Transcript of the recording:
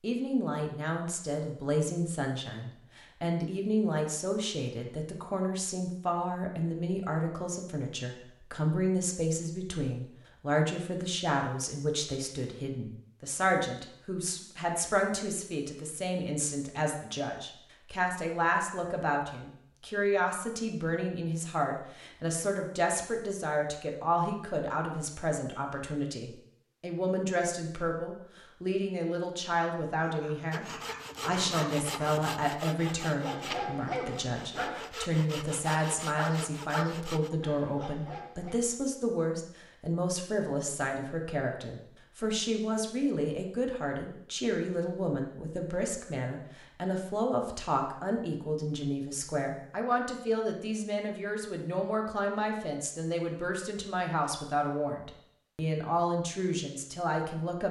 Evening light now instead of blazing sunshine, and evening light so shaded that the corners seem far and the many articles of furniture, cumbering the spaces between, larger for the shadows in which they stood hidden. The sergeant, who had sprung to his feet at the same instant as the judge, cast a last look about him, curiosity burning in his heart, and a sort of desperate desire to get all he could out of his present opportunity. A woman dressed in purple, leading a little child without any hair. "I shall miss Bella at every turn," remarked the judge, turning with a sad smile as he finally pulled the door open. But this was the worst and most frivolous side of her character, for she was really a good-hearted, cheery little woman with a brisk manner and a flow of talk unequaled in Geneva Square. "I want to feel that these men of yours would no more climb my fence than they would burst into my house without a warrant. In all intrusions till I can look